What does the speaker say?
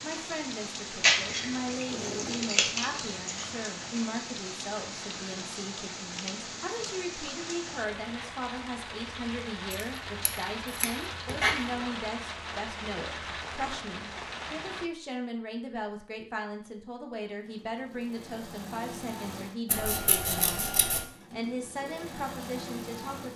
My friend Mr. Pritchett, my lady will be most happy, I'm sure. Remarkably so, said the MC, taking a hint. Haven't you repeatedly heard that his father has 800 a year, which dies with him? Those who know me best know it. Crush me. Here the fierce gentleman rang the bell with great violence and told the waiter he'd better bring the toast in 5 seconds or he'd know to and his sudden proposition to talk with